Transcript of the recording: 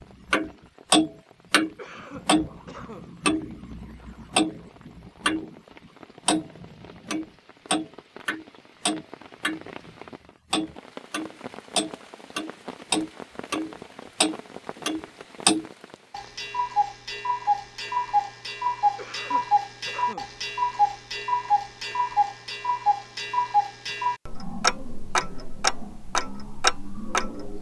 (no speech)